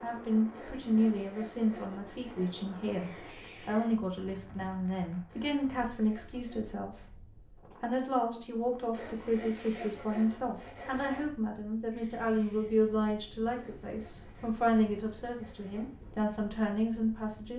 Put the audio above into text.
I've been pretty nearly ever since on my feet reaching here. I only got a lift now and then." Again Catherine excused herself, and at last he walked off to quiz his sisters by himself. "And I hope, madam, that Mr. Allen will be obliged to like the place, from finding it of service to him. Done some turnings and passages